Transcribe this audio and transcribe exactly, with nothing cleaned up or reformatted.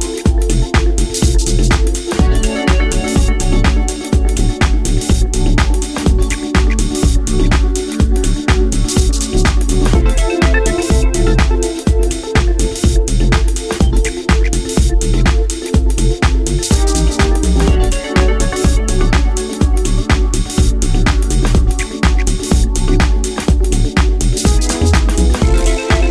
(no speech)